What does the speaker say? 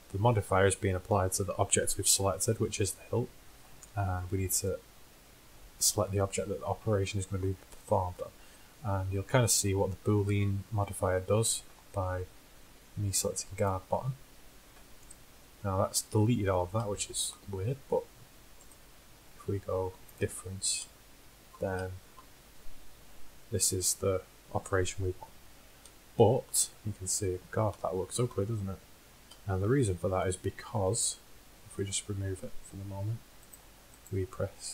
the modifier is being applied to the object we've selected, which is the hilt, and we need to select the object that the operation is going to be performed on. And you'll kind of see what the Boolean modifier does by me selecting guard bottom. Now that's deleted all of that, which is weird, but if we go difference, then this is the operation we want. But you can see, God, that looks ugly, doesn't it? And the reason for that is because if we just remove it for the moment, we press